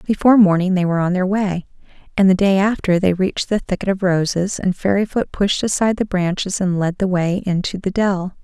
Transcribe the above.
Before morning they were on their way, and the day after they reached the thicket of roses, and Fairyfoot pushed aside the branches and led the way into the dell.